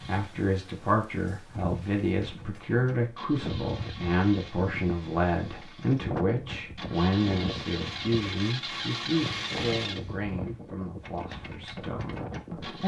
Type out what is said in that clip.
After his departure, Helvidius procured a crucible and a portion of lead, into which, when in a state of fusion, he fused the grain from the philosopher's stone.